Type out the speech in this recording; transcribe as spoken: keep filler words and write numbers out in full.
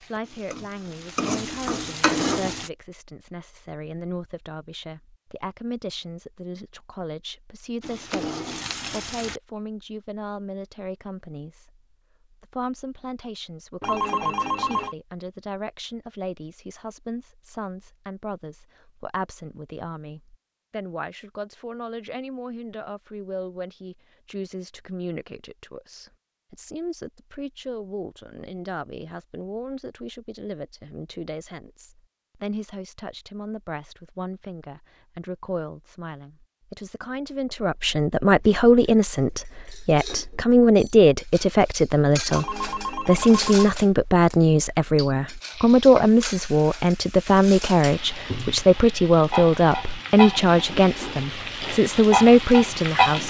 Life here at Langley was more encouraging than the dearth of existence necessary in the north of Derbyshire. The academicians at the little college pursued their studies or played at forming juvenile military companies. The farms and plantations were cultivated chiefly under the direction of ladies whose husbands, sons, and brothers were absent with the army. Then why should God's foreknowledge any more hinder our free will when he chooses to communicate it to us? It seems that the preacher Walton in Derby hath been warned that we shall be delivered to him two days hence. Then his host touched him on the breast with one finger and recoiled, smiling. It was the kind of interruption that might be wholly innocent, yet, coming when it did, it affected them a little. There seemed to be nothing but bad news everywhere. Commodore and Missus War entered the family carriage, which they pretty well filled up. Any charge against them, since there was no priest in the house